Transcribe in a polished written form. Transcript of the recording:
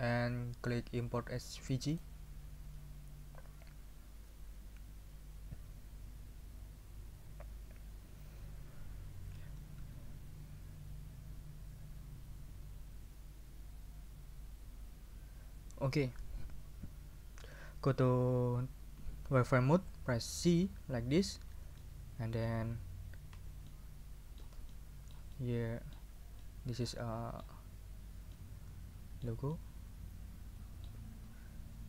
and click import SVG. Okay, go to wireframe mode, press C like this, and then here this is a logo,